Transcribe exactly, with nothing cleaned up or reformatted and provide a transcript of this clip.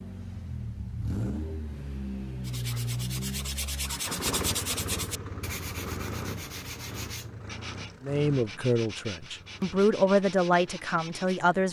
Name of Colonel Trench. Brood over the delight to come till the others